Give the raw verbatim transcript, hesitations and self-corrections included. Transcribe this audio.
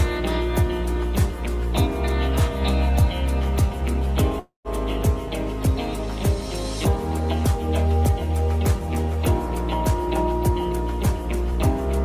(no speech)